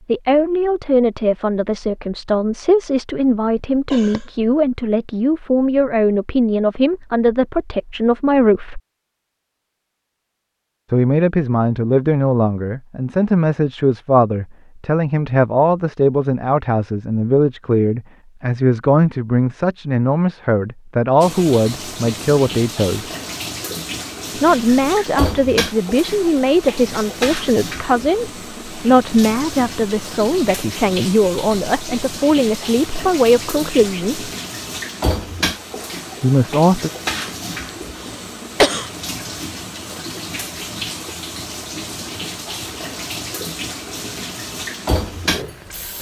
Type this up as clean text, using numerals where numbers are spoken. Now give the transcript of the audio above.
The only alternative under the circumstances is to invite him to meet you and to let you form your own opinion of him under the protection of my roof." So he made up his mind to live there no longer, and sent a message to his father, telling him to have all the stables and outhouses in the village cleared, as he was going to bring such an enormous herd that all who would might kill what they chose. Not mad after the exhibition he made of his unfortunate cousin? Not mad after the song that he sang in your honor, and the falling asleep by way of conclusion? We must also...